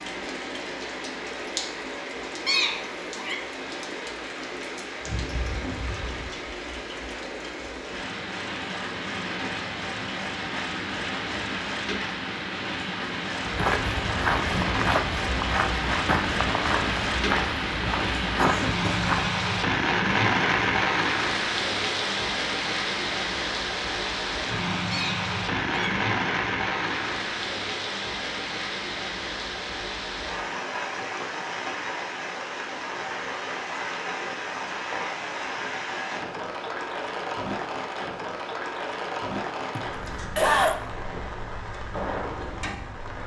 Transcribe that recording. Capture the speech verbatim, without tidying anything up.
(no speech)